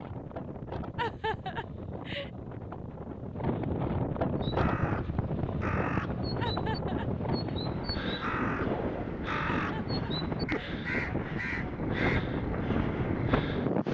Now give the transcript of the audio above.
(no speech)